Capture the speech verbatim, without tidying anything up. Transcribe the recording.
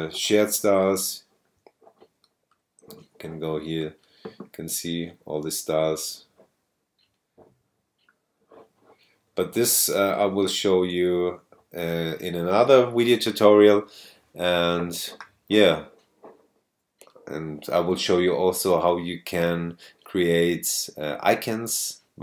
shared stars. You can go here, you can see all the stars. But this uh, I will show you uh, in another video tutorial, and yeah, and I will show you also how you can create uh, icons